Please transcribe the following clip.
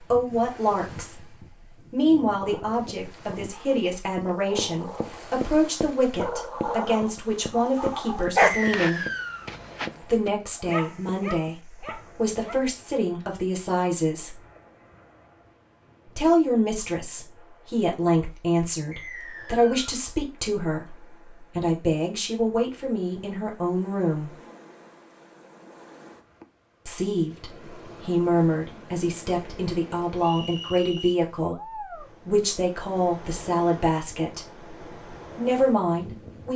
Oh, what larks! Meanwhile the object of this hideous admiration approached the wicket, against which one of the keepers was leaning. The next day, Monday, was the first sitting of the assizes. "Tell your mistress," he at length answered, "that I wish to speak to her, and I beg she will wait for me in her own room." "Deceived," he murmured, as he stepped into the oblong and grated vehicle which they call the salad basket. "Never mind, we